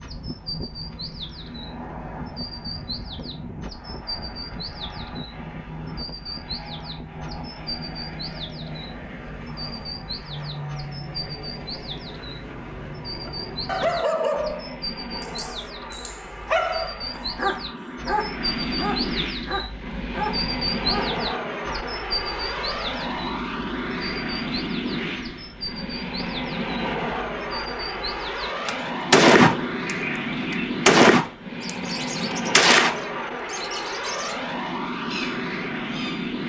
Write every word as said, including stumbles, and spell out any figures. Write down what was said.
(no speech)